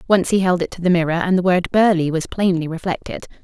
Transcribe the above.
Once he held it to the mirror and the word Burley was plainly reflected.